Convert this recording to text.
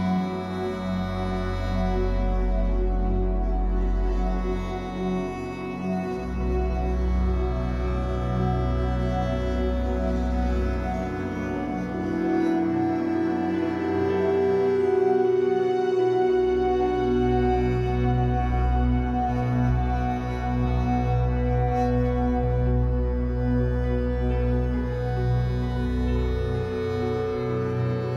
(no speech)